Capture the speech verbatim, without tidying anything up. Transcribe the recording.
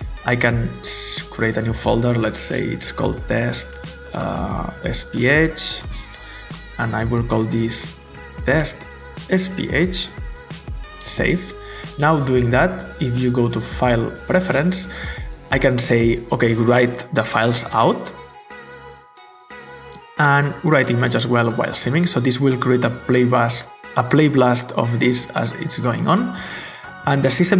I can create a new folder. Let's say it's called test uh, S P H, and I will call this test S P H. Save. Now doing that, if you go to file preference, I can say, okay, write the files out and write image as well while simming. So this will create a playblast, a playblast of this as it's going on. And the system